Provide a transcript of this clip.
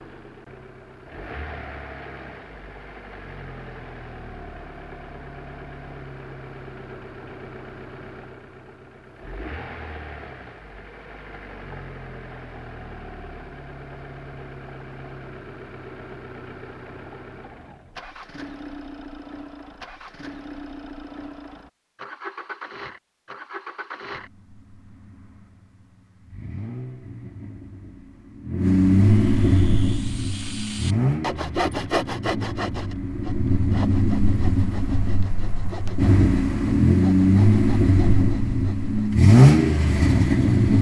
(no speech)